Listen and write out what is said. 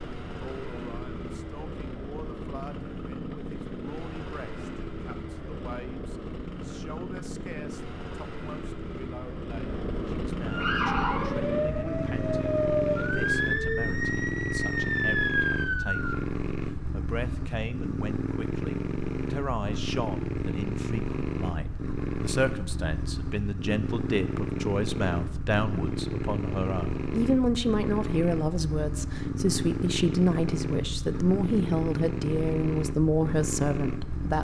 All alone, stalking o'er the flood, when with his brawny breast he cuts the waves, his shoulder scarce the topmost willow lay. She was now trembling and panting, this her temerity in such an errand undertaken. Her breath came and went quickly, and her eyes shone with an infrequent light. The circumstance had been the gentle dip of Troy's mouth downwards upon her own. Even when she might not hear a lover's words, so sweetly she denied his wish that the more he held her dear was the more her servant.